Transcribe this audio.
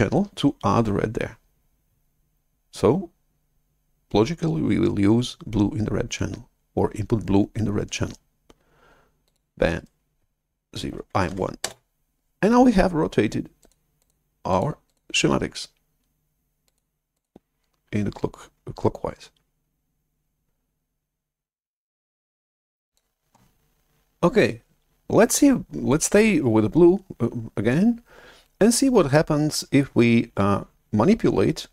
channel to add red there. So logically we will use blue in the red channel, or input blue in the red channel. Bam, 0, I'm 1. And now we have rotated our schematics in the clockwise. Okay, let's stay with the blue again and see what happens if we manipulate